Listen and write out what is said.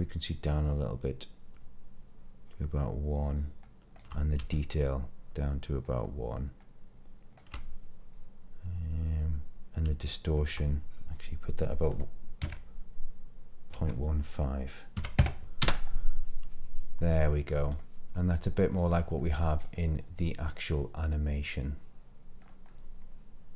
frequency down a little bit to about 1, and the detail down to about 1, and the distortion, actually put that about 0.15. There we go, and that's a bit more like what we have in the actual animation.